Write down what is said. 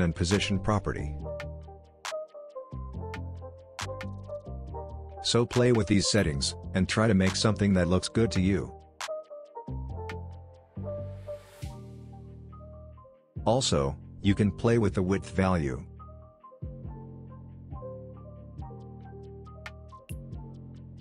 and position property. So play with these settings, and try to make something that looks good to you. Also, you can play with the width value.